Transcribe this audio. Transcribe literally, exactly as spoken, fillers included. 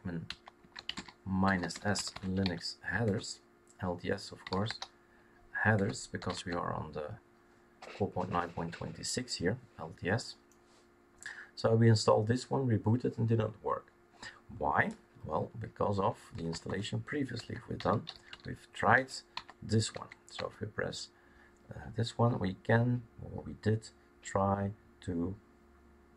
من minus s Linux headers, L D S of course, headers, because we are on the four point nine point twenty-six here, L D S. So we installed this one, rebooted, and didn't work. Why? Well, because of the installation previously we've done. We've tried this one. So if we press uh, this one, we can, or we did try to